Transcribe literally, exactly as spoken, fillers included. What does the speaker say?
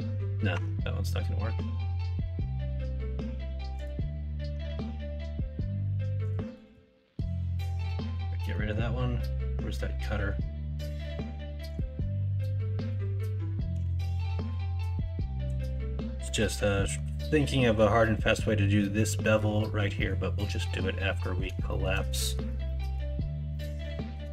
No, that one's not gonna work. Get rid of that one. Where's that cutter? It's just uh, thinking of a hard and fast way to do this bevel right here, but we'll just do it after we collapse